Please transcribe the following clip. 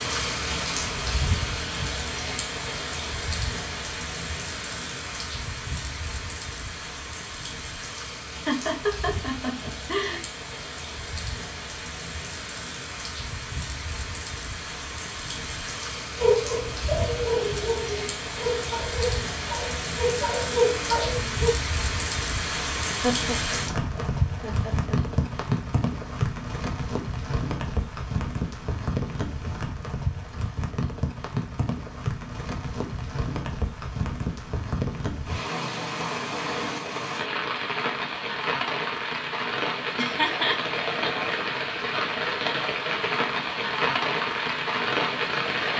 (no speech)